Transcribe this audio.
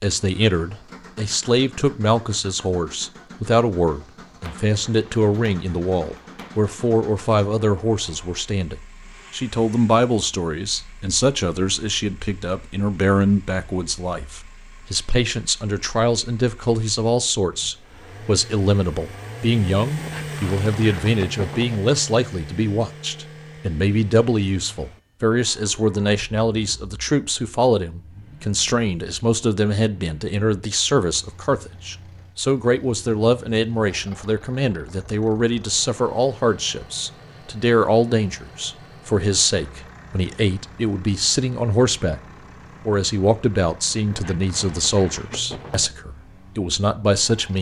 As they entered, a slave took Malchus's horse without a word and fastened it to a ring in the wall, where 4 or 5 other horses were standing. She told them Bible stories, and such others as she had picked up in her barren backwoods life. His patience under trials and difficulties of all sorts was illimitable. Being young, he will have the advantage of being less likely to be watched, and may be doubly useful. Various as were the nationalities of the troops who followed him, constrained as most of them had been to enter the service of Carthage, so great was their love and admiration for their commander that they were ready to suffer all hardships, to dare all dangers, for his sake. When he ate, it would be sitting on horseback, or as he walked about seeing to the needs of the soldiers. Massacre. It was not by such means